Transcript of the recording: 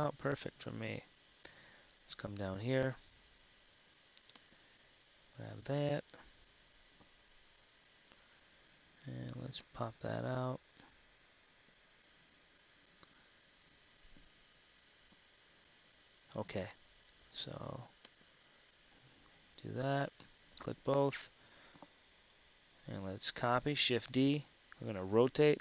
out perfect for me. Let's come down here. Grab that. And let's pop that out. Okay, so do that, click both, and let's copy, Shift D. We're going to rotate